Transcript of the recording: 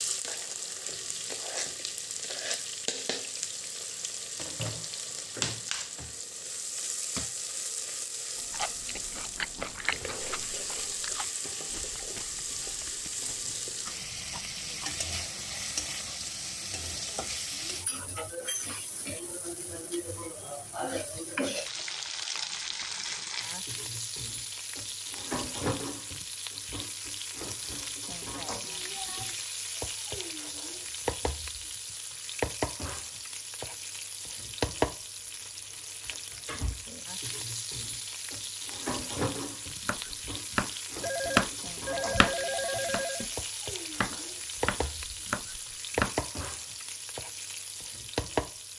(no speech)